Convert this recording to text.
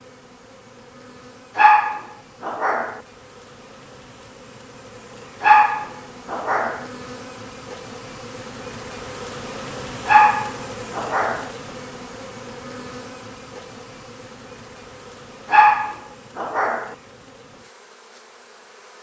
(no speech)